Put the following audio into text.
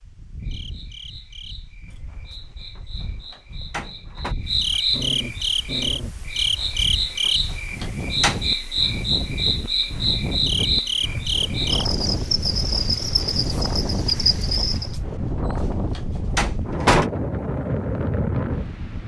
(no speech)